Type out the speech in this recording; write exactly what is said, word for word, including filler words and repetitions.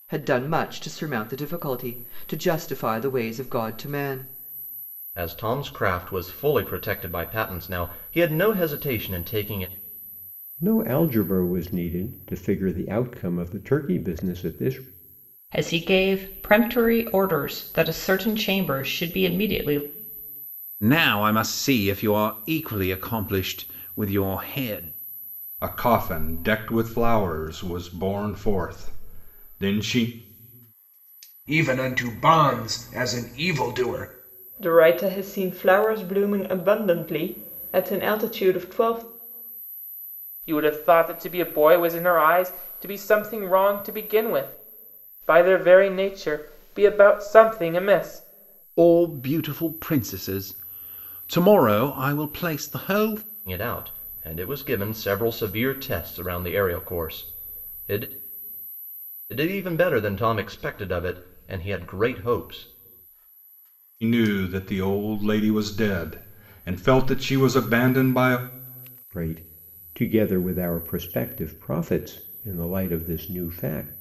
had done much to surmount the difficulty, to justify the ways of God to man. As Tom's craft was fully protected by patents now, he had no hesitation in taking it. No algebra was needed to figure the outcome of the turkey business at this. As he gave peremptory orders that a certain chamber should be immediately. Now I must see if you are equally accomplished with your head. A coffin decked with flowers was borne forth. Then she, even unto bonds as an evildoer. The writer has seen flowers blooming abundantly at an altitude of twelve. You would have thought that to be a boy was in her eyes to be something wrong to begin with. By their very nature, be about something amiss. All beautiful princesses. Tomorrow I will place the whole it out, and it was given several severe tests around the aerial course. It, it did even better than Tom expected of it, and he had great hopes. He knew that the old lady was dead, and felt that she was abandoned by a... Right, together with our prospective profits in the light of this new fact.